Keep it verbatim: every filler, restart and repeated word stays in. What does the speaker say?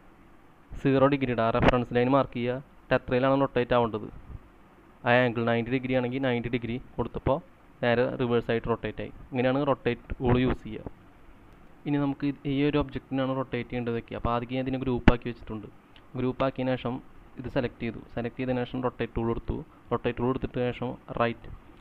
Zero ഡിഗ്രിയുടെ ആ reference line mark ചെയ്യുക. ടെത്രയിലാണ് റൊട്ടേറ്റ് ആവേണ്ടത്. ആ ആംഗിൾ നയൻറ്റി ഡിഗ്രി ആണെങ്കിൽ നയൻറ്റി ഡിഗ്രി കൊടുത്തപ്പോൾ നേരെ റിവേഴ്സായിട്ട് റൊട്ടേറ്റ് ആയി. ഇങ്ങനെയാണ് റൊട്ടേറ്റ് ടൂൾ യൂസ് ചെയ്യുക. ഇനി നമുക്ക് ഈ ഒരു ഒബ്ജക്റ്റിനാണ് റൊട്ടേറ്റ് ചെയ്യേണ്ടത് വയ്ക്കുക. അപ്പോൾ ആദ്യം ഞാൻ ഇതിനെ ഗ്രൂപ്പാക്കി വെച്ചിട്ടുണ്ട്. ഗ്രൂപ്പാക്കിയതിന് ശേഷം ഇത് സെലക്ട് ചെയ്തു. സെലക്ട് ചെയ്തതിന് ശേഷം റൊട്ടേറ്റ് ടൂൾ കൊടുത്തു. റൊട്ടേറ്റ് ടൂൾ കൊടുത്തിട്ട് ശേഷം റൈറ്റ്